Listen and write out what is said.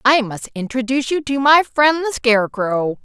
I must introduce you to my friend the Scarecrow.